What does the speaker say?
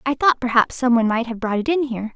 I thought perhaps someone might have brought it in here.